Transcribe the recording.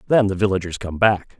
Then the villagers come back.